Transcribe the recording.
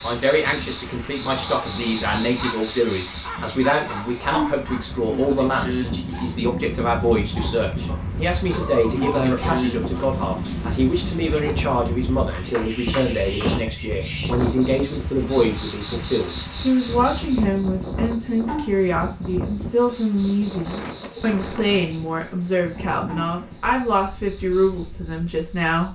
I'm very anxious to complete my stock of these, our native auxiliaries, as without them we cannot hope to explore all the lands which it is the object of our voyage to search. He asked me today to give her a passage up to Godhart, as he wished to leave her in charge of his mother until his return there this next year, when his engagement for the voyage would be fulfilled. He was watching him with intense curiosity and still some uneasiness. When playing more, observed Kalvanov. I've lost 50 rubles to them just now.